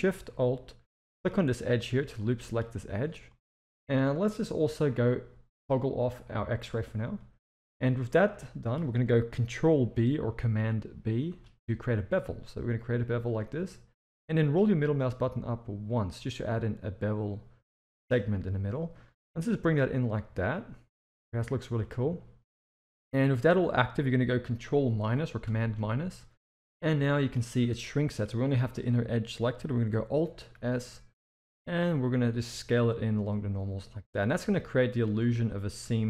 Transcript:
Shift-Alt, click on this edge here to loop select this edge. And let's just also go toggle off our X-ray for now. And with that done, we're going to go Control-B or Command-B to create a bevel. So we're going to create a bevel like this. And then roll your middle mouse button up once just to add in a bevel segment in the middle. Let's just bring that in like that. That looks really cool. And with that all active, you're going to go Control- or Command-. And now you can see it shrinks that. So we only have the inner edge selected. We're going to go Alt-S. And we're going to just scale it in along the normals like that. And that's going to create the illusion of a seam